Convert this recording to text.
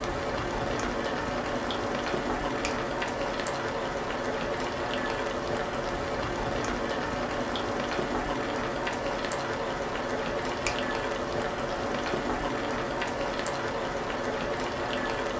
(no speech)